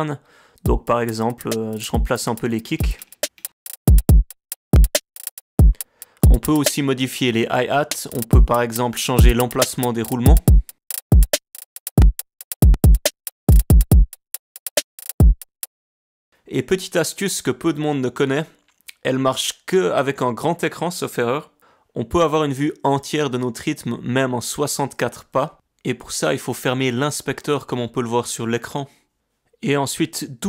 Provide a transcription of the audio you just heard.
Donc par exemple, je remplace un peu les kicks. On peut aussi modifier les hi-hats. On peut par exemple changer l'emplacement des roulements. Et petite astuce que peu de monde ne connaît, elle marche que avec un grand écran, sauf erreur. On peut avoir une vue entière de notre rythme, même en 64 pas. Et pour ça, il faut fermer l'inspecteur comme on peut le voir sur l'écran. Et ensuite,